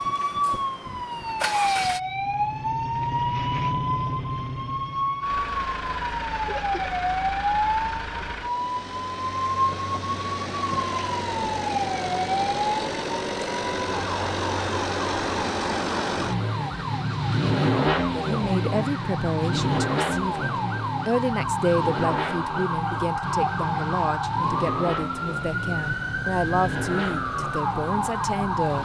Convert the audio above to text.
Every preparation to receive him. Early next day, the Blackfeet women began to take down the lodge and to get ready to move their camp. But I love to eat. The bones are tender,